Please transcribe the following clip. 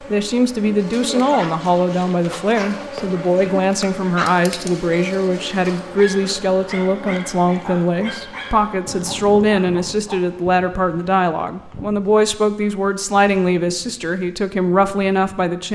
There seems to be the deuce and all in the hollow down by the flare, said the boy, glancing from her eyes to the brazier, which had a grisly skeleton look on its long, thin legs. Pockets had strolled in and assisted at the latter part of the dialogue. When the boy spoke these words slightingly of his sister, he took him roughly enough by the chin